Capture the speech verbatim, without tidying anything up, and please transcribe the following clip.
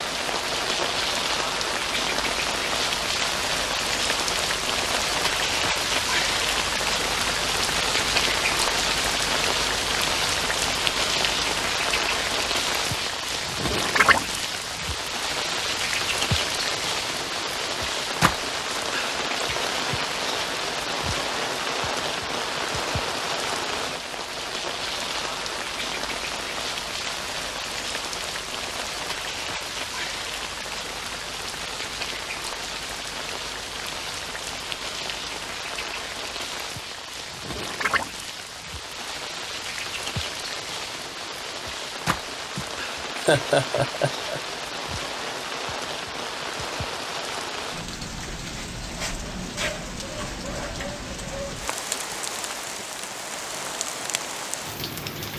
(no speech)